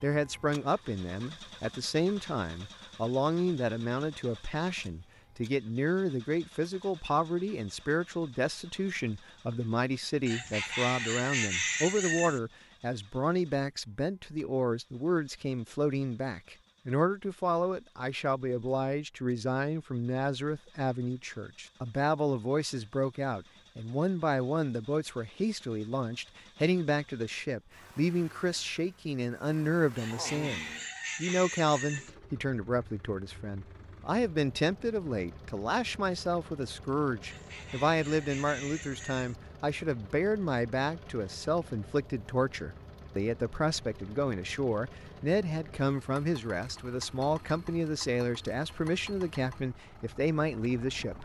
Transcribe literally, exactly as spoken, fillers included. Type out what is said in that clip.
there had sprung up in them at the same time a longing that amounted to a passion to get nearer the great physical poverty and spiritual destitution of the mighty city that throbbed around them. Over the water, as brawny backs bent to the oars, the words came floating back. In order to follow it, I shall be obliged to resign from Nazareth Avenue Church. A babel of voices broke out, and one by one the boats were hastily launched, heading back to the ship, leaving Chris shaking and unnerved on the sand. You know, Calvin, he turned abruptly toward his friend, I have been tempted of late to lash myself with a scourge. If I had lived in Martin Luther's time, I should have bared my back to a self-inflicted torture. At the prospect of going ashore, Ned had come from his rest with a small company of the sailors to ask permission of the captain if they might leave the ship.